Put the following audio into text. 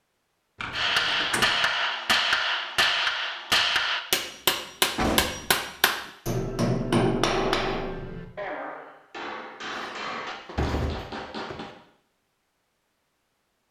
(no speech)